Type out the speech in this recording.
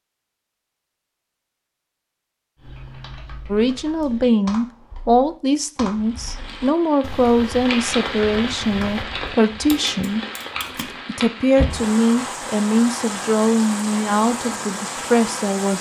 Original bin, all these things, no more clothes, any separation or partition. It appeared to me a means of drawing me out of the distress I was